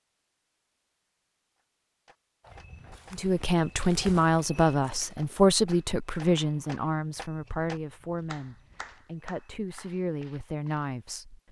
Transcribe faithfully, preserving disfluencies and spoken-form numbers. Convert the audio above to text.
To a camp twenty miles above us, and forcibly took provisions and arms from a party of four men, and cut two severely with their knives.